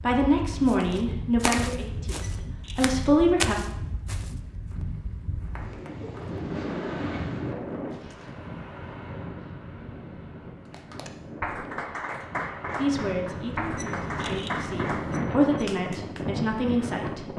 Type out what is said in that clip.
By the next morning, November 18th, I was fully recovered. These words either meant to say, or that they meant, there's nothing in sight.